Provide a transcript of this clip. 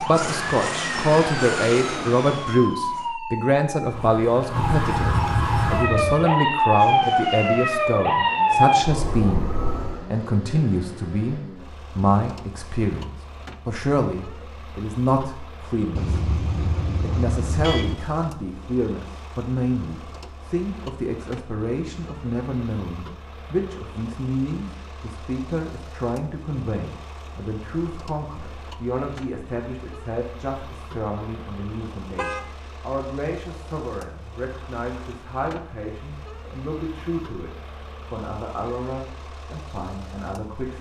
But the Scotch called to their aid Robert Bruce, the grandson of Baliol's competitor, and he was solemnly crowned at the Abbey of Scone. Such has been, and continues to be, my experience. For surely it is not freeness. It necessarily can't be clearness, but mainly, think of the exasperation of never knowing which of these meanings the speaker is trying to convey. And when truth conquered, theology established itself just as firmly on the new foundation. Our gracious sovereign recognizes his high vocation and will be true to it for another Ararat and find another quick